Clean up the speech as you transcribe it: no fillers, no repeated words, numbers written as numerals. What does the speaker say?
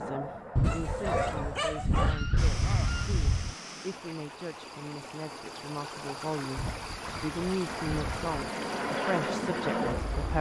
If we may judge from Miss Nesbit's remarkable volume, we can use the next song, a French subject matter